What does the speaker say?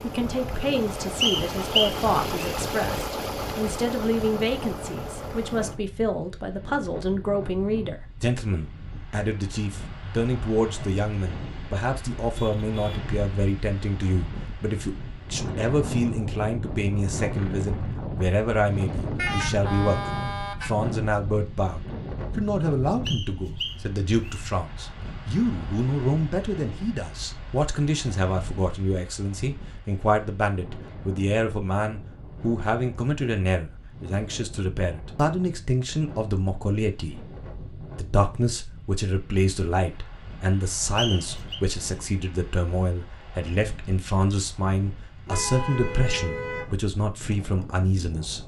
He can take pains to see that his whole thought is expressed, instead of leaving vacancies, which must be filled by the puzzled and groping reader. Gentlemen, added the chief, turning towards the young man, perhaps the offer may not appear very tempting to you, but if you should ever feel inclined to pay me a second visit, wherever I may be, you shall be welcome. Franz and Albert bowed. "You could not have allowed him to go," said the Duke to Franz. "You, who know Rome better than he does." "What conditions have I forgotten, Your Excellency?" inquired the bandit, with the air of a man who, having committed an error, is anxious to repair it. "Sudden extinction of the moccolieti, the darkness which had replaced the light, and the silence which had succeeded the turmoil, had left in Franz's mind a certain depression which was not free from uneasiness.